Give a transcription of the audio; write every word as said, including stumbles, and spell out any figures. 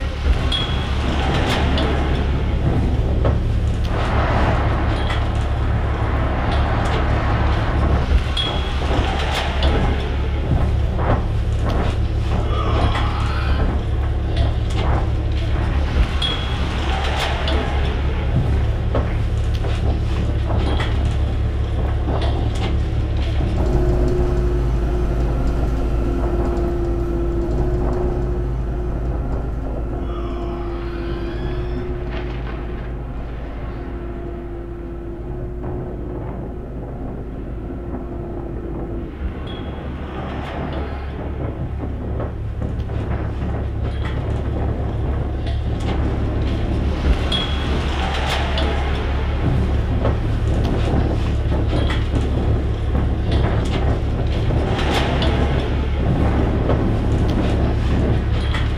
(no speech)